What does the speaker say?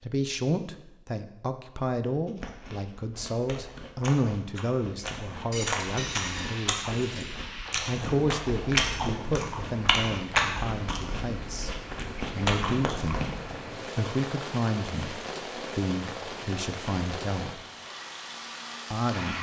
To be short, they occupied all, like good souls, only to those that were horribly ugly and ill-favoured. They caused their beak to be put within a bag to hide their face. And they do think, if we could find him, then we should find help. Bargain.